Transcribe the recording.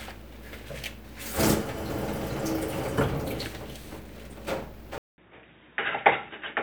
(no speech)